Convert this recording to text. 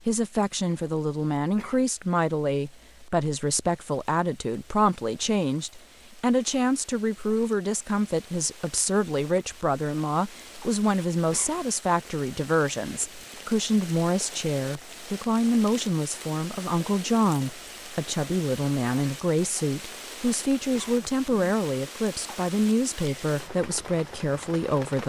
His affection for the little man increased mightily, but his respectful attitude promptly changed, and a chance to reprove or discomfit his absurdly rich brother-in-law was one of his most satisfactory diversions. Cushioned Morris chair reclined the motionless form of Uncle John, a chubby little man in a gray suit, whose features were temporarily eclipsed by the newspaper that was spread carefully over them.